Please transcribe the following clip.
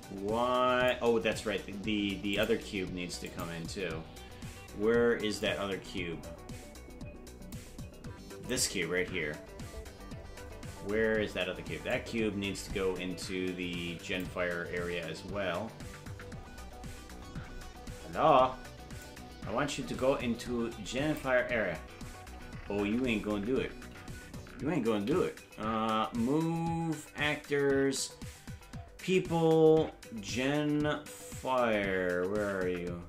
Why? Oh, that's right. The other cube needs to come in too. Where is that other cube? This cube right here. Where is that other cube? That cube needs to go into the Genfire area as well. Hello? I want you to go into Genfire area. Oh, you ain't gonna do it. You ain't gonna do it. Move actors, people, Genfire. Where are you?